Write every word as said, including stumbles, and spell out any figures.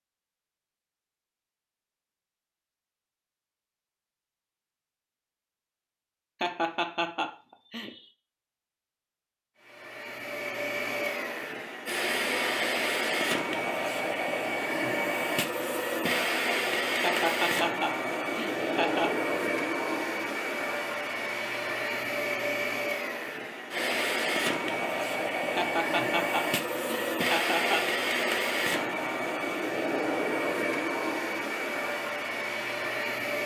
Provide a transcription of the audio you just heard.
(no speech)